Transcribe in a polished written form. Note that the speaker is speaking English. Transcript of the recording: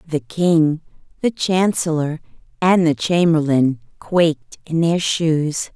The king, the chancellor, and the chamberlain quaked in their shoes.